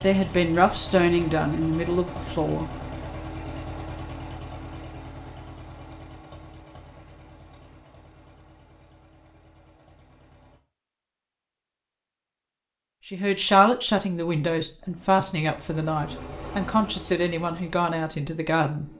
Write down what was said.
There had been rough stoning done in the middle of the floor. She heard Charlotte shutting the windows and fastening up for the night, unconscious of anyone who had gone out into the garden.